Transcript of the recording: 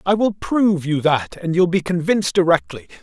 I will prove you that, and you'll be convinced directly.